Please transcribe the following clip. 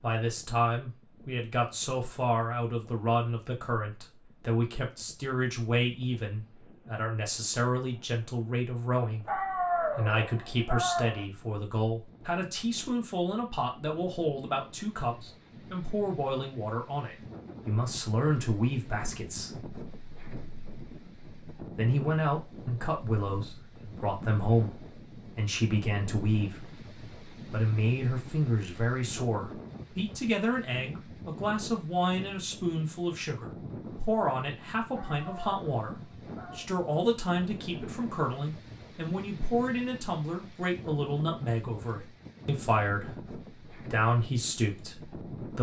By this time we had got so far out of the run of the current that we kept steerage way even at our necessarily gentle rate of rowing, and I could keep her steady for the goal. Add a teaspoonful in a pot that will hold about 2 cups and pour boiling water on it. You must learn to weave baskets. Then he went out and cut willows and brought them home, and she began to weave, but it made her fingers very sore. Beat together an egg, a glass of wine, and a spoonful of sugar. Pour on it half a pint of hot water. Stir all the time to keep it from curdling, and when you pour it in a tumbler, grate a little nutmeg over it. He fired. Down he stooped. The